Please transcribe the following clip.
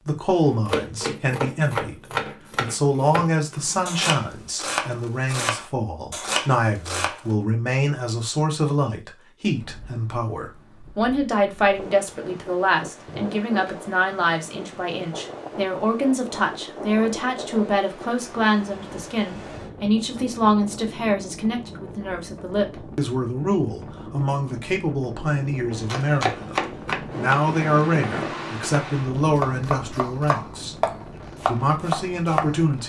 The coal mines can be emptied, but so long as the sun shines and the rains fall, Niagara will remain as a source of light, heat, and power. One had died fighting desperately to the last, and giving up its 9 lives inch by inch. They are organs of touch. They are attached to a bed of close glands under the skin, and each of these long and stiff hairs is connected with the nerves of the lip. These were the rule among the capable pioneers of America. Now they are rare, except in the lower industrial ranks. Democracy and opportunity